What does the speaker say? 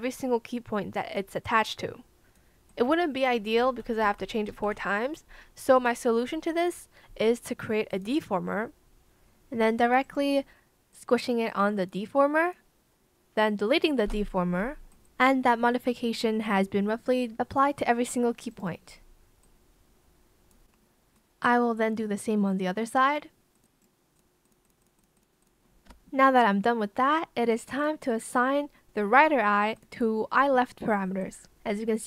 every single key point that it's attached to. It wouldn't be ideal because I have to change it 4 times. So my solution to this is to create a deformer and then directly squishing it on the deformer, then deleting the deformer, and that modification has been roughly applied to every single key point. I will then do the same on the other side. Now that I'm done with that, it is time to assign the writer eye to eye left parameters. As you can see,